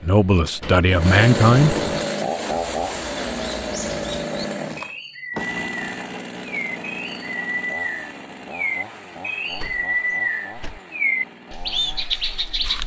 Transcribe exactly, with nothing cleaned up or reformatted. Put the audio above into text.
Noblest study of mankind?